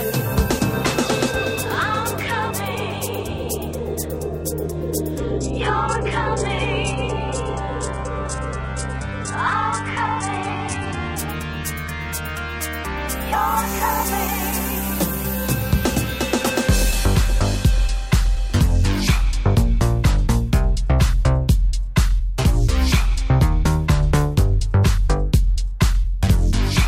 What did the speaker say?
(no speech)